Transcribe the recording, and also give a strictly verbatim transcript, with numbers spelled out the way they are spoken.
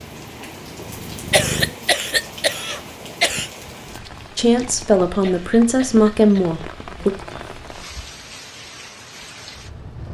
Chance fell upon the Princess Makemwa.